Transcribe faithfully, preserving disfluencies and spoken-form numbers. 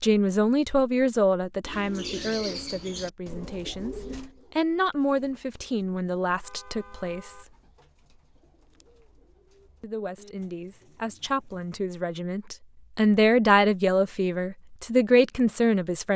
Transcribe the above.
Jane was only twelve years old at the time of the earliest of these representations, and not more than fifteen when the last took place. To the West Indies as chaplain to his regiment, and there died of yellow fever, to the great concern of his friends.